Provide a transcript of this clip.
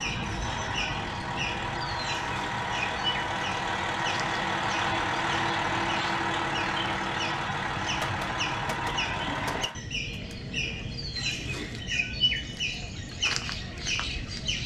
(no speech)